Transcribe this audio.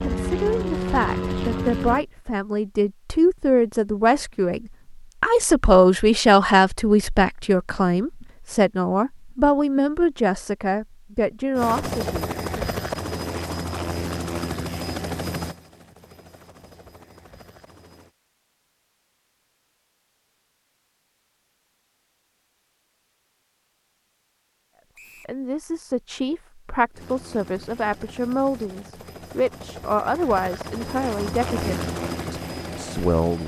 Considering the fact that the Bright family did 2/3 of the rescuing, I suppose we shall have to respect your claim, said Noah. But remember, Jessica, that generosity... And this is the chief practical service of Aperture Moldings, rich or otherwise entirely decadent. Swell